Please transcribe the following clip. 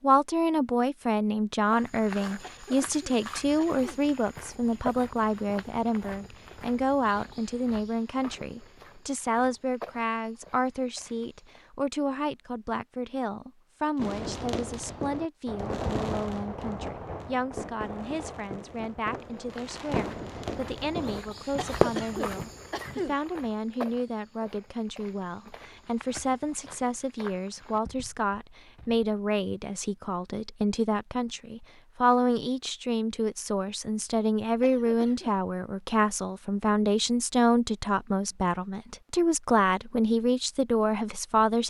Walter and a boyfriend named John Irving used to take 2 or 3 books from the public library of Edinburgh and go out into the neighboring country, to Salisbury Crags, Arthur's Seat, or to a height called Blackford Hill, from which there was a splendid view of the lowland country. Young Scott and his friends ran back into their square, but the enemy were close upon their heels. He found a man who knew that rugged country well, and for 7 successive years Walter Scott made a raid, as he called it, into that country, following each stream to its source and studying every ruined tower or castle from foundation stone to topmost battlement. Walter was glad when he reached the door of his father's